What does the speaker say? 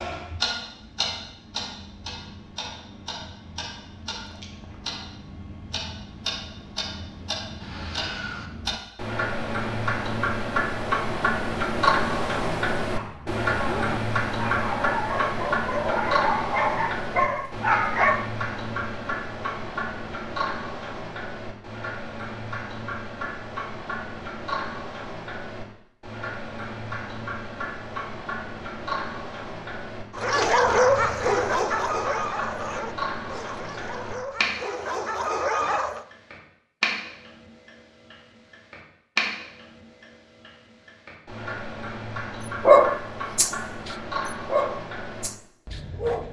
(no speech)